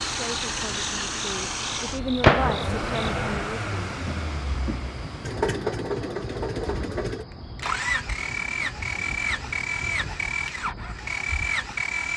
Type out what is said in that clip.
If even your life depends on your wisdom.